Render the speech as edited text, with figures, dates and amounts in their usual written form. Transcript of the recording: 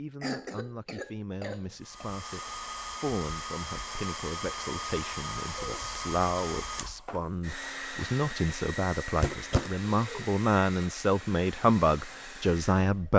Even that unlucky female, Mrs. Sparsit, fallen from her pinnacle of exaltation into the slough of despond, was not in so bad a plight as that remarkable man and self-made humbug, Josiah